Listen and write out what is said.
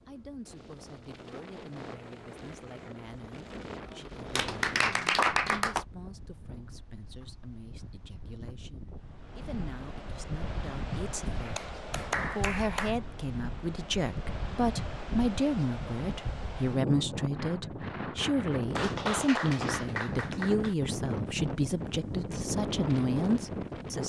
I don't suppose I'd be worried in a very business-like manner, she added in response to Frank Spencer's amazed ejaculation. Even now, it was not without its effect, for her head came up with a jerk. But, my dear Margaret, he remonstrated, surely it isn't necessary that you yourself should be subjected to such annoyance.